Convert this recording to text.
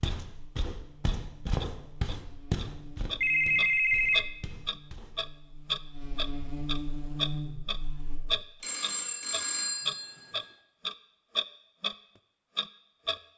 (no speech)